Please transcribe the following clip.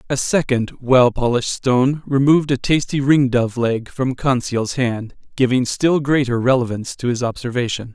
A second, well-polished stone removed a tasty ringdove leg from Conseil's hand, giving still greater relevance to his observation.